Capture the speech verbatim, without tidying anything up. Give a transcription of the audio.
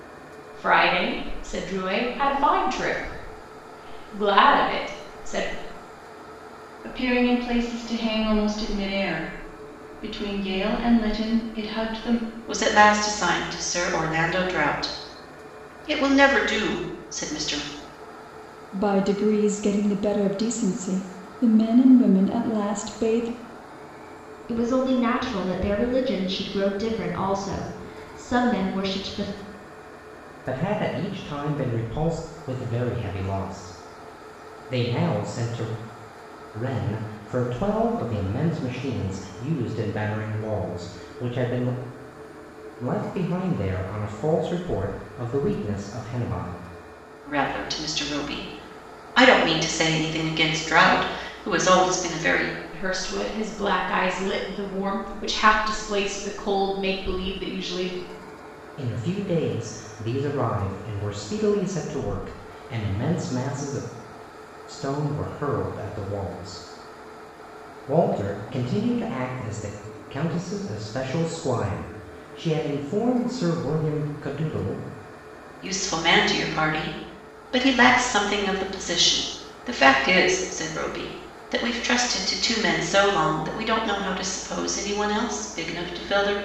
Friday, said Drouet, had a fine trip. Glad of it, said appearing in places to hang almost in mid-air. Between Yale and Lytton, it hugged them. Was at last assigned to Sir Orlando Drought. It will never do, said Mister By degrees getting the better of decency, the men and women at last bathed. It was only natural that their religion should grow different also. Some men worshipped the but had at each time been repulsed with very heavy loss. They now sent to Rennes for twelve of the immense machines used in battering walls, which had been left behind there on a false report of the weakness of Hennebon. Rather to Mister Roby, I don't mean to say anything against Drought, who has always been a very... Hurstwood, his black eyes lit with a warmth which half displaced the cold make-believe that usually... In a few days, these arrived and were speedily set to work, and immense masses of stone were hurled at the walls. Walter continued to act as the Countess's especial squire. She had informed Sir William Cadoudal, useful man to your party, but he lacks something of the position. The fact is, said Roby, that we've trusted to two men so long that we don't know how to suppose anyone else big enough to fill their